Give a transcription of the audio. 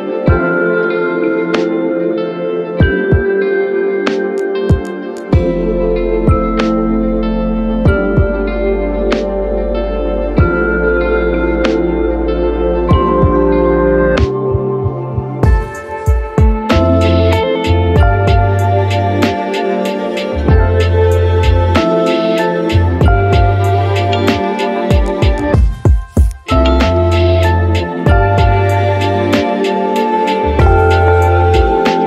(no speech)